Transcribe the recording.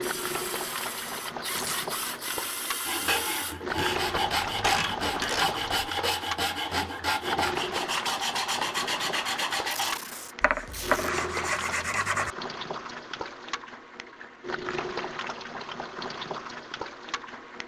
(no speech)